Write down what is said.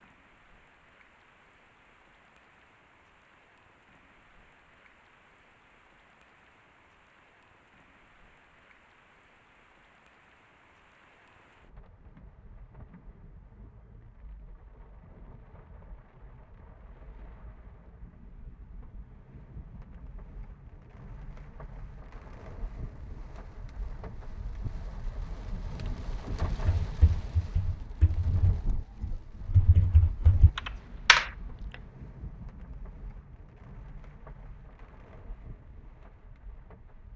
(no speech)